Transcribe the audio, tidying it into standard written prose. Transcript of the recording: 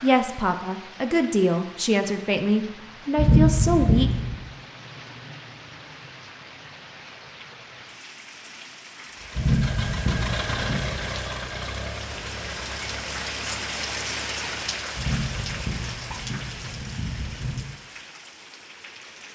Yes, papa, a good deal, she answered faintly, and I feel so weak.